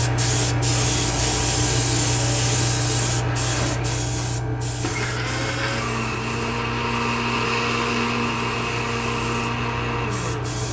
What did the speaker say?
(no speech)